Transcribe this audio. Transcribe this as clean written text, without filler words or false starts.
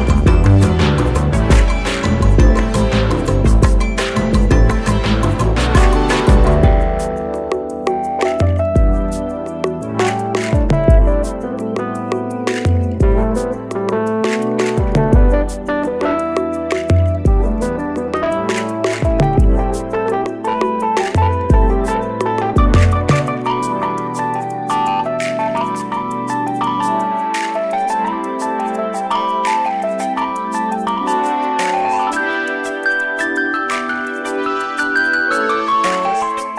(no speech)